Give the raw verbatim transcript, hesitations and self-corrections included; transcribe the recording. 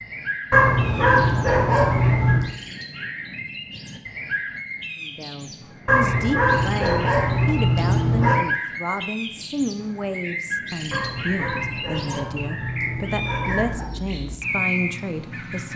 Bell, whose deep clangs beat about them in throbbing, singing waves. I knew it, the mother dear, but that blessed Jane's spying trait was